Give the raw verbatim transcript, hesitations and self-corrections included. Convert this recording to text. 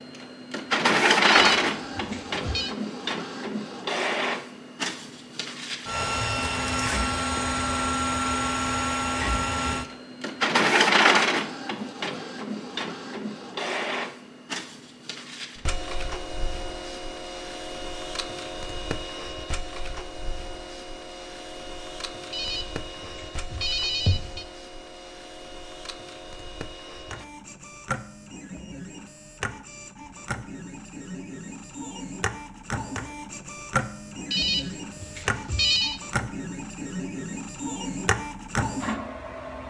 (no speech)